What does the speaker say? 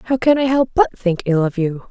How can I help but think ill of you?